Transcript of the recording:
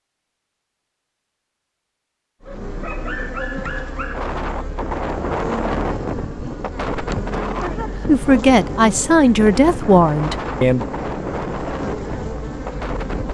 You forget I signed your death warrant.